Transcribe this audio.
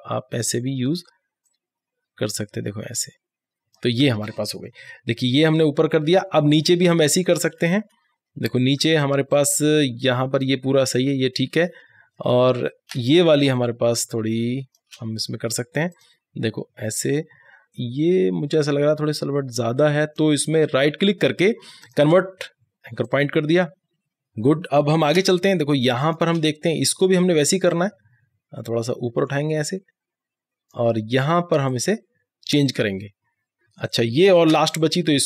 आप ऐसे भी यूज़ कर सकते, देखो ऐसे। तो ये हमारे पास हो गई। देखिए ये हमने ऊपर कर दिया। अब नीचे भी हम ऐसे ही कर सकते हैं। देखो नीचे हमारे पास यहाँ पर ये पूरा सही है, ये ठीक है, और ये वाली हमारे पास थोड़ी हम इसमें कर सकते हैं। देखो ऐसे, ये मुझे ऐसा लग रहा है थोड़े सलवट ज़्यादा है, तो इसमें राइट क्लिक करके कन्वर्ट एंकर पॉइंट कर दिया। गुड। अब हम आगे चलते हैं। देखो यहाँ पर हम देखते हैं, इसको भी हमने वैसे ही करना है। थोड़ा सा ऊपर उठाएंगे ऐसे, और यहाँ पर हम इसे चेंज करेंगे। अच्छा, ये और लास्ट बची, तो